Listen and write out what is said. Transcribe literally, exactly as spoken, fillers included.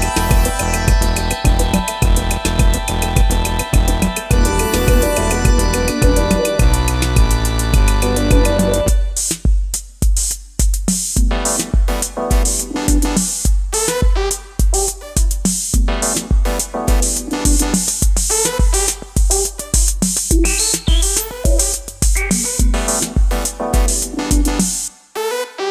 (no speech)